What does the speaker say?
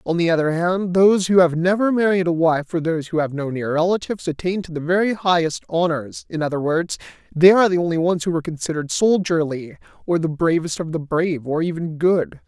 On the other hand, those who have never married a wife or those who have no near relatives attain to the very highest honors. In other words, they are the only ones who were considered soldierly, or the bravest of the brave, or even good.